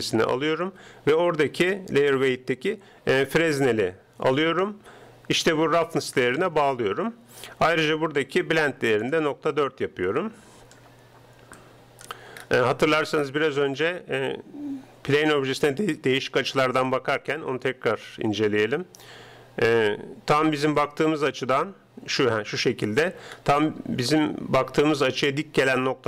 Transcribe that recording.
alıyorum ve oradaki layer weight'teki Fresnel'i alıyorum. İşte bu roughness değerine bağlıyorum. Ayrıca buradaki blend değerinde 0.4 yapıyorum. Hatırlarsanız biraz önce plane objesine değişik açılardan bakarken onu tekrar inceleyelim. Tam bizim baktığımız açıdan şu şekilde tam bizim baktığımız açıya dik gelen nokta